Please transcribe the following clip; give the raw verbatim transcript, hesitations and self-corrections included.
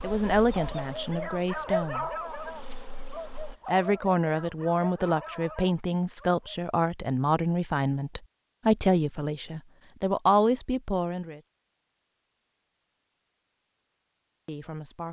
It was an elegant mansion of grey stone, every corner of it warm with the luxury of painting, sculpture, art, and modern refinement. I tell you, Felicia, there will always be poor and rich. From a spark